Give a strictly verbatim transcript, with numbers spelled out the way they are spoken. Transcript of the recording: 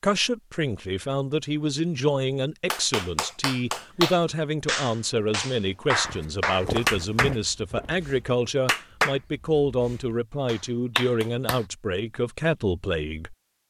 Kashyap Prinkley found that he was enjoying an excellent tea without having to answer as many questions about it as a Minister for Agriculture might be called on to reply to during an outbreak of cattle plague.